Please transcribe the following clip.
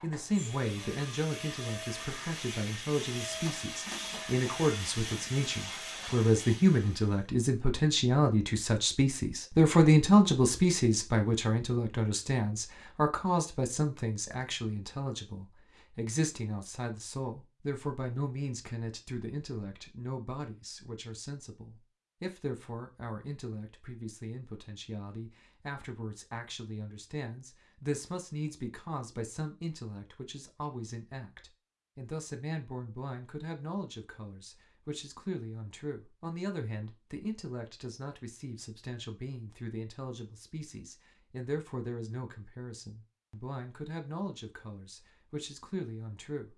In the same way, the angelic intellect is perfected by intelligent species, in accordance with its nature, whereas the human intellect is in potentiality to such species. Therefore, the intelligible species by which our intellect understands are caused by some things actually intelligible, existing outside the soul. Therefore, by no means can it, through the intellect, know bodies which are sensible. If, therefore, our intellect, previously in potentiality, afterwards actually understands, this must needs be caused by some intellect which is always in act. And thus a man born blind could have knowledge of colors, which is clearly untrue. On the other hand, the intellect does not receive substantial being through the intelligible species, and therefore there is no comparison. The blind could have knowledge of colors, which is clearly untrue.